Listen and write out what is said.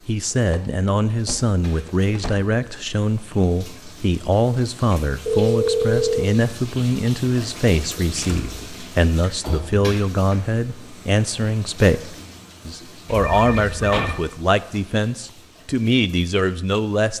He said, and on his sun with rays direct shone full, he all his Father full expressed ineffably into his face received, and thus the filial Godhead answering spake, or arm ourselves with like defense? To me deserves no less